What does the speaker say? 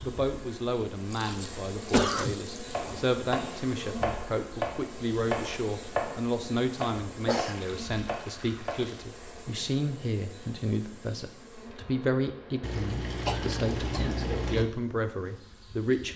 The boat was lowered and manned by the 4 sailors. Servadac, Timascheff and Procope quickly rowed ashore and lost no time in commencing their ascent of the steep acclivity. "You seem here," continued the Professor, "to be very ignorant of the state of things. The open breviary, the rich